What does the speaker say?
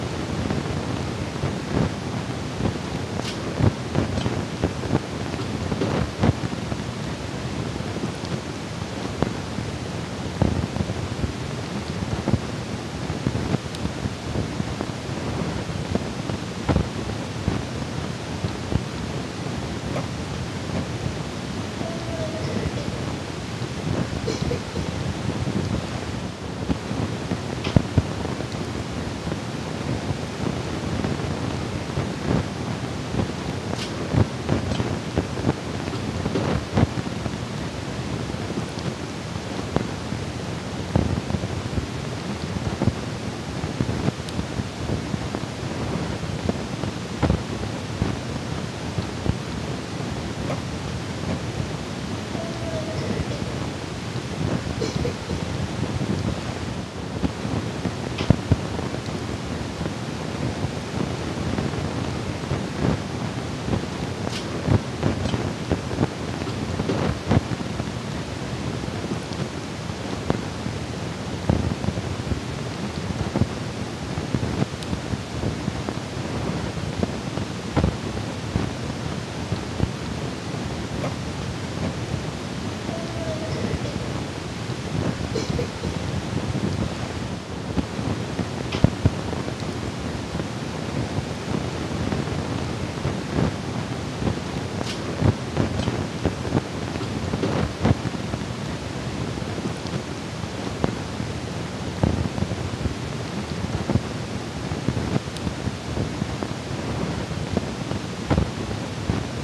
(no speech)